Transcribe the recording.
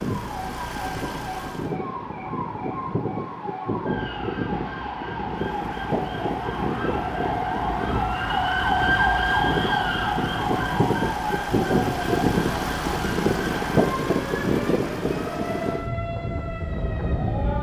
(no speech)